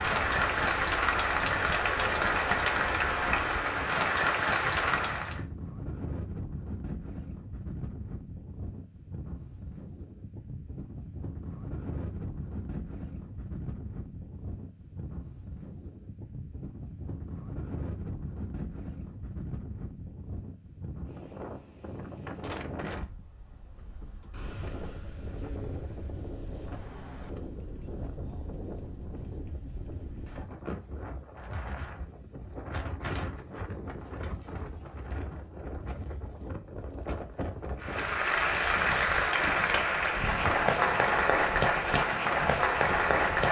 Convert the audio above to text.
(no speech)